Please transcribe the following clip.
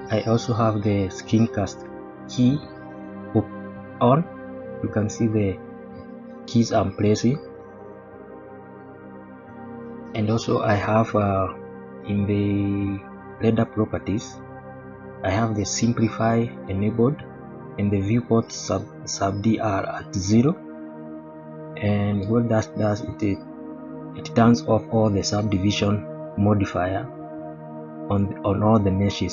I also have the screencast key on. You can see the keys I'm pressing, and also I have in the render properties I have the simplify enabled, and the viewport sub D are at 0, and what that does, it turns off all the subdivision modifier on all the meshes.